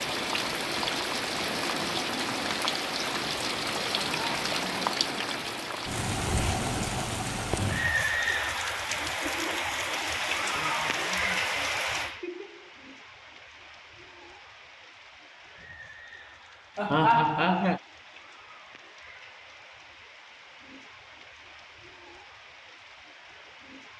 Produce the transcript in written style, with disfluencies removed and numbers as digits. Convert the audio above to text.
(no speech)